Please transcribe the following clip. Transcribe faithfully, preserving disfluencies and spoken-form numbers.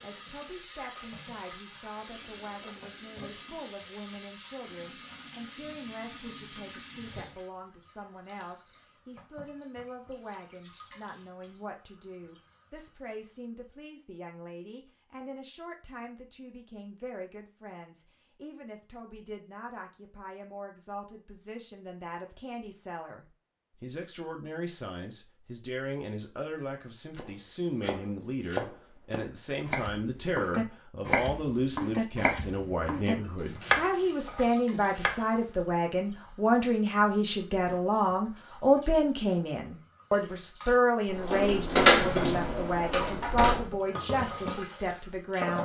As Toby stepped inside, he saw that the wagon was nearly full of women and children, and fearing lest he should take a seat that belonged to someone else, he stood in the middle of the wagon, not knowing what to do. This praise seemed to please the young lady, and in a short time the two became very good friends, even if Toby did not occupy a more exalted position than that of candy seller. His extraordinary size, his daring, and his utter lack of sympathy soon made him the leader, and at the same time the terror, of all the loose-lived cats in a wide neighborhood. While he was standing by the side of the wagon, wondering how he should get along, old Ben came in. Ford was thoroughly enraged when Toby left the wagon and saw the boy just as he stepped to the ground.